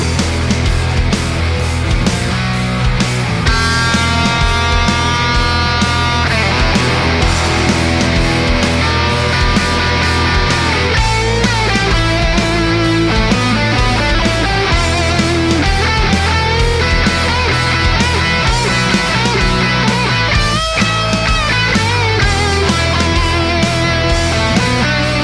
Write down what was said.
(no speech)